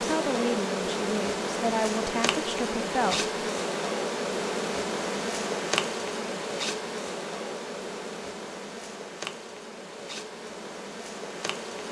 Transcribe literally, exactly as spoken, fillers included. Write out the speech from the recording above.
Tell the lady when she leaves that I will tack a strip of felt